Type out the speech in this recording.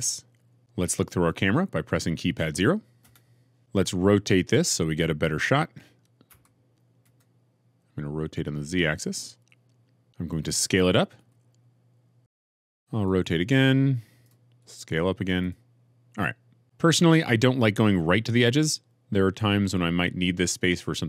this. Let's look through our camera by pressing keypad 0. Let's rotate this so we get a better shot. I'm going to rotate on the Z-axis. I'm going to scale it up. I'll rotate again, scale up again. All right. Personally, I don't like going right to the edges. There are times when I might need this space for something